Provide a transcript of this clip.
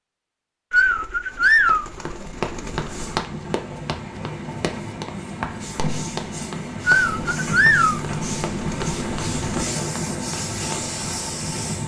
(no speech)